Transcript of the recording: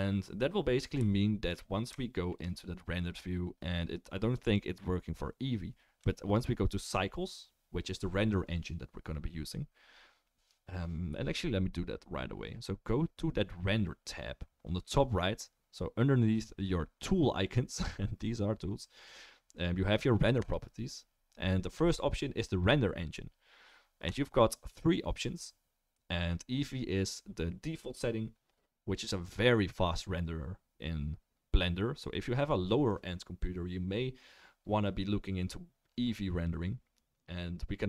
And that will basically mean that once we go into that rendered view, and I don't think it's working for Eevee, but once we go to Cycles, which is the render engine that we're going to be using, and actually let me do that right away. So go to that render tab on the top right, so underneath your tool icons, and these are tools, you have your render properties, and the first option is the render engine. And you've got 3 options, and Eevee is the default setting, which is a very fast renderer in Blender. So if you have a lower end computer, you may want to be looking into Eevee rendering, and we can